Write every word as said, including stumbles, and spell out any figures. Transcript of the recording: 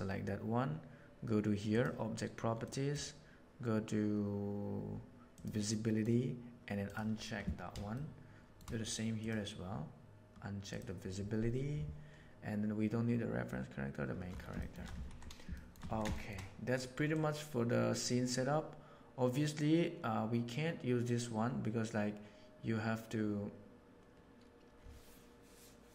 select that one, go to here, object properties, go to visibility, and then uncheck that one. Do the same here as well, uncheck the visibility, and then we don't need the reference character, the main character. Okay, that's pretty much for the scene setup. Obviously uh, we can't use this one because like you have to